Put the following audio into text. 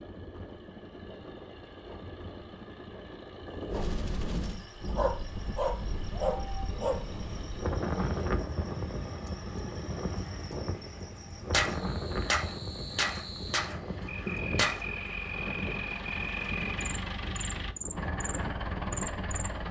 (no speech)